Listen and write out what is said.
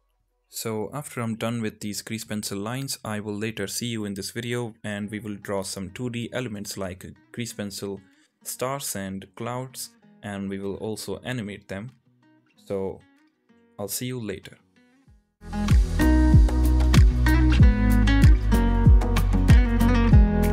So after I'm done with these grease pencil lines, I will later see you in this video and we will draw some 2D elements like grease pencil stars and clouds, and we will also animate them. So I'll see you later.